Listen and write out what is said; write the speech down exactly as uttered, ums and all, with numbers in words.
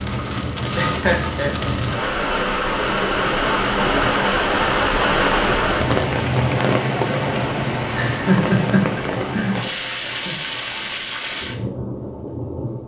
(no speech)